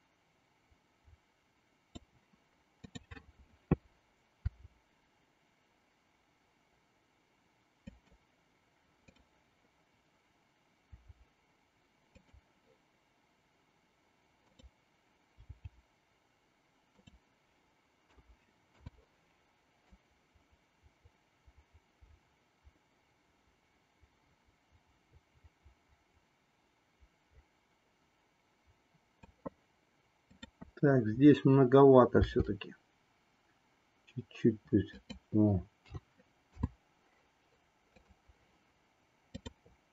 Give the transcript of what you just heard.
Так, здесь многовато все-таки. Чуть-чуть пусть. О.